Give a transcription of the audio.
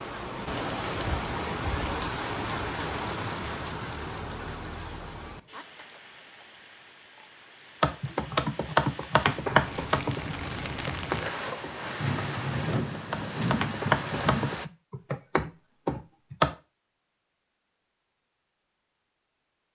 (no speech)